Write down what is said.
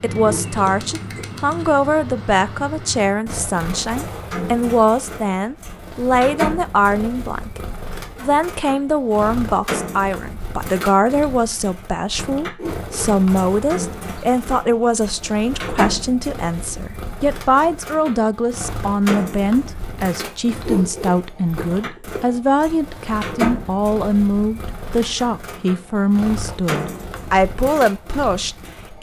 It was starched, hung over the back of a chair in the sunshine, and was then laid on the ironing blanket. Then came the warm box iron, but the gardener was so bashful, so modest, and thought it was a strange question to answer. Yet bides Earl Douglas on the bent, as chieftain stout and good, as valiant captain all unmoved, the shock he firmly stood. I pulled and pushed,